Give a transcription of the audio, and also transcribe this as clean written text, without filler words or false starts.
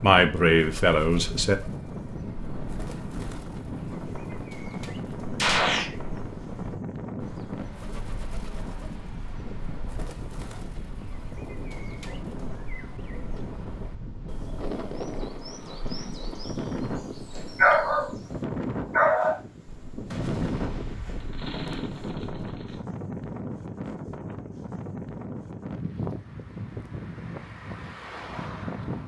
My brave fellows said.